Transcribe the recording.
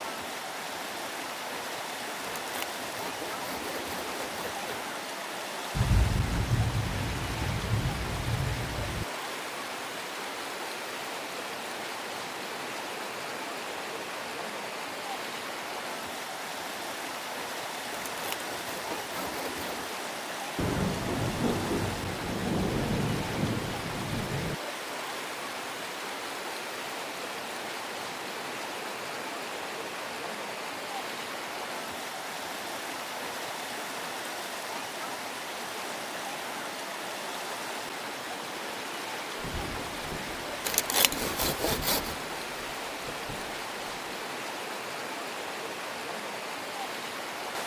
(no speech)